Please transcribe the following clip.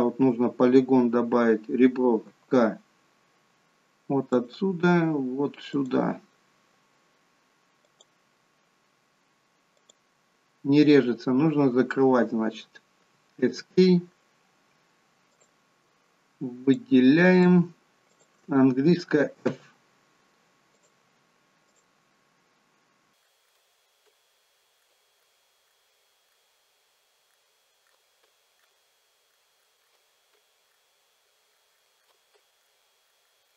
вот нужно полигон добавить, ребро К. Вот отсюда, вот сюда. Не режется, нужно закрывать, значит. Escape. Выделяем. Английское F.